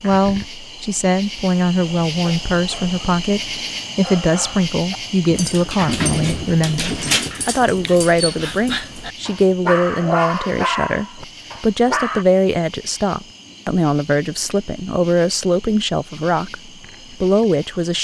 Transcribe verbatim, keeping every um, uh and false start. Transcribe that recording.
"Well," she said, pulling out her well-worn purse from her pocket, "if it does sprinkle, you get into a car, Molly, remember." I thought it would go right over the brink. She gave a little involuntary shudder, but just at the very edge it stopped, suddenly on the verge of slipping over a sloping shelf of rock, below which was a